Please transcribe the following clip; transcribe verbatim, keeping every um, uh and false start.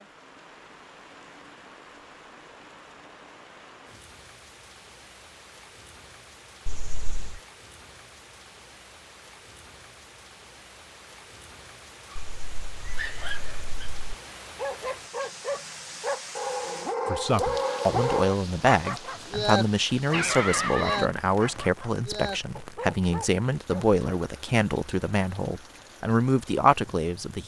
For supper. Almond oil in the bag, I found the machinery serviceable after an hour's careful inspection, having examined the boiler with a candle through the manhole, and removed the autoclaves of the